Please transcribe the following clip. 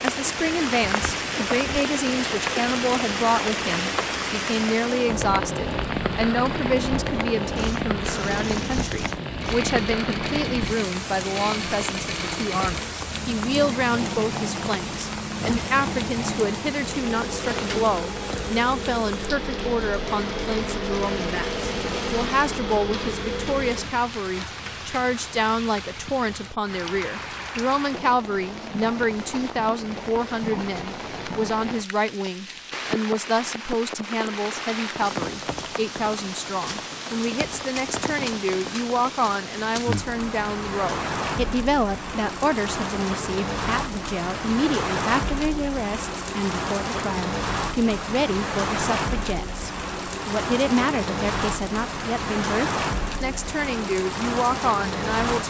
As the spring advanced, the great magazines which Hannibal had brought with him became nearly exhausted, and no provisions could be obtained from the surrounding country, which had been completely ruined by the long presence of the two armies. He wheeled round both his flanks, and the Africans who had hitherto not struck a blow now fell in perfect order upon the flanks of the Roman mass, while Hasdrubal with his victorious cavalry charged down like a torrent upon their rear. The Roman cavalry, numbering 2,400 men, was on his right wing, and was thus opposed to Hannibal's heavy cavalry, 8,000 strong. "When we get to the next turning, you walk on, and I will turn down the road." It developed that orders had been received at the jail immediately after the arrests and before the trial to make ready for the suffragettes. What did it matter that their case had not yet been heard? "Next turning, you walk on, and I will